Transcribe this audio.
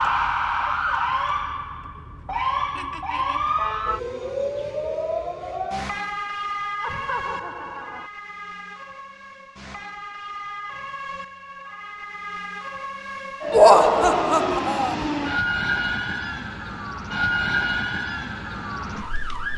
(no speech)